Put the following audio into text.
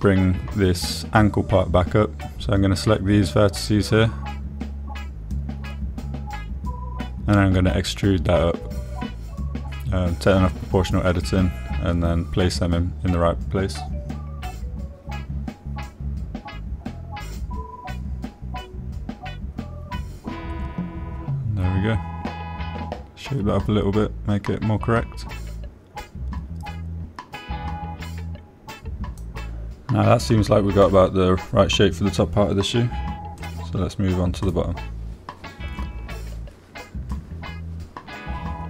bring this ankle part back up. So I'm going to select these vertices here, and I'm going to extrude that up, turn off proportional editing, and then place them in the right place. There we go. Shape that up a little bit, make it more correct. Now that seems like we got about the right shape for the top part of the shoe. So let's move on to the bottom.